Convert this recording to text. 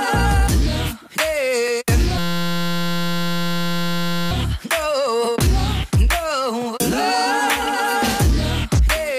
(no speech)